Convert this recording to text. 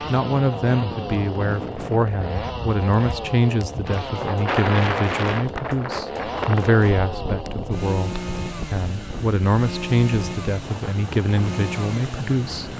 Not one of them could be aware beforehand what enormous changes the death of any given individual may produce in the very aspect of the world, and what enormous changes the death of any given individual may produce